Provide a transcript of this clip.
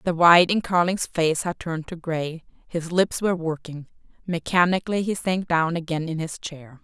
The white in Carling's face had turned to gray. His lips were working. Mechanically he sank down again in his chair.